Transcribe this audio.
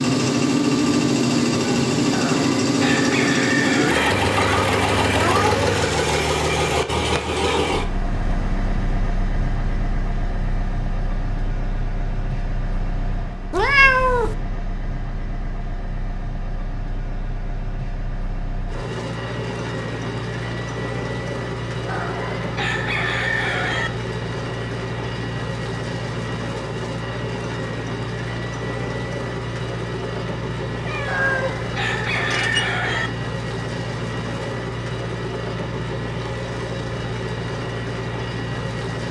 (no speech)